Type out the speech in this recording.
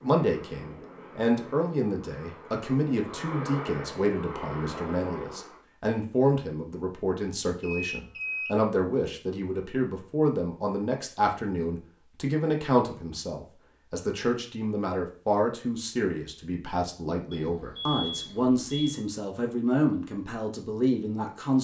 Monday came, and early in the day a committee of 2 deacons waited upon Mr. Manlius, and informed him of the report in circulation, and of their wish that he would appear before them on the next afternoon to give an account of himself, as the church deemed the matter far too serious to be passed lightly over. Besides, one sees himself every moment compelled to believe in that